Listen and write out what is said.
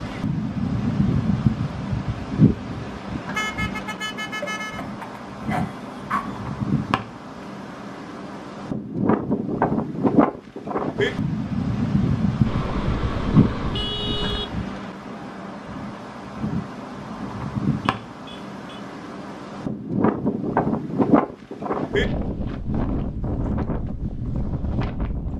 (no speech)